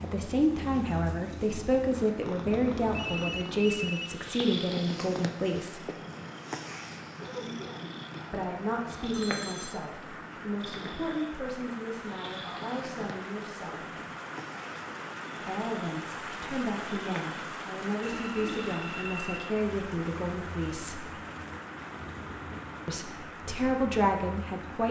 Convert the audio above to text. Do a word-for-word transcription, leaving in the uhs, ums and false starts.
At the same time, however, they spoke as if it were very doubtful whether Jason would succeed in getting the Golden Fleece. But I am not speaking of myself. The most important persons in this matter are our son and yourself. At all events, turn back here now. I will never see Greece again unless I carry with me the Golden Fleece. The terrible dragon had quite